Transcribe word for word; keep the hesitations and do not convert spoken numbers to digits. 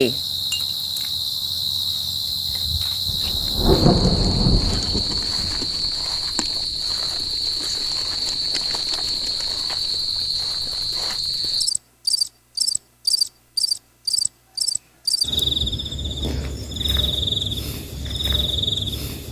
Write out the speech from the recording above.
(no speech)